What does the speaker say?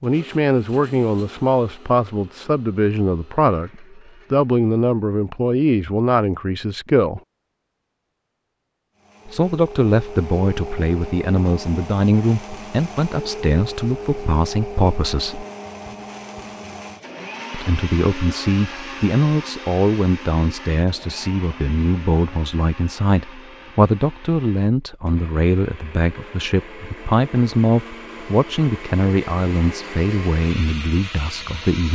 when each man is working on the smallest possible subdivision of the product, doubling the number of employees will not increase his skill. So the doctor left the boy to play with the animals in the dining room and went upstairs to look for passing porpoises. Into the open sea, the animals all went downstairs to see what their new boat was like inside, while the doctor leaned on the rail at the back of the ship with a pipe in his mouth, watching the Canary Islands fade away in the blue dusk of the evening.